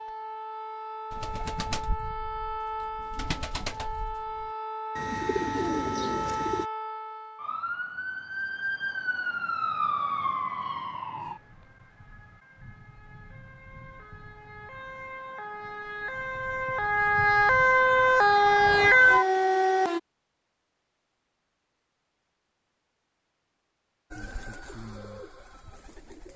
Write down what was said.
(no speech)